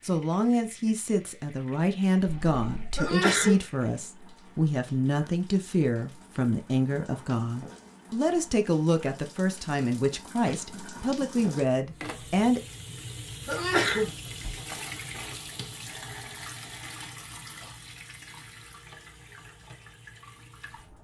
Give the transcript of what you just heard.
So long as he sits at the right hand of God to intercede for us, we have nothing to fear from the anger of God. Let us take a look at the first time in which Christ publicly read and